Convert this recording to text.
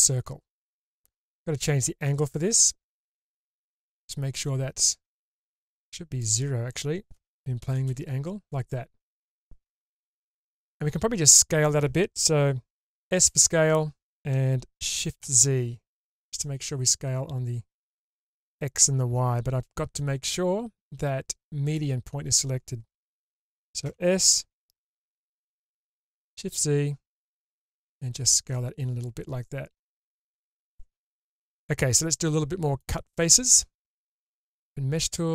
circle. Got to change the angle for this. Just make sure that should be 0 actually, in playing with the angle like that. And we can probably just scale that a bit. So S for scale and Shift Z just to make sure we scale on the X and the Y. But I've got to make sure that median point is selected. So S, Shift Z, and just scale that in a little bit like that. Okay, so let's do a little bit more cut faces. And mesh tool.